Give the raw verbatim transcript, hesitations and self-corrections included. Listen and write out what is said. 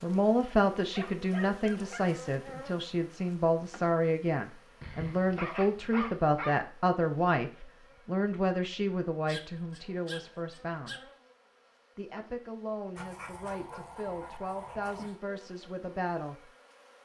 Romola felt that she could do nothing decisive until she had seen Baldassare again, and learned the full truth about that other wife, learned whether she were the wife to whom Tito was first bound. The epic alone has the right to fill twelve thousand verses with a battle.